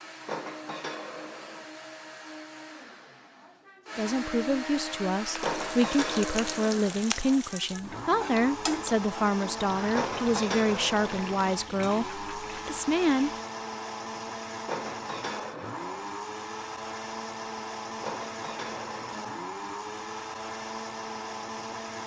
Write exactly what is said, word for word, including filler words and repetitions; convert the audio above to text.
doesn't prove of use to us, we can keep her for a living pincushion." "Father," said the farmer's daughter, who was a very sharp and wise girl, "this man..."